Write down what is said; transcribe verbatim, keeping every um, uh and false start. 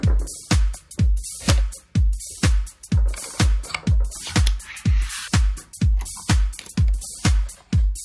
(no speech)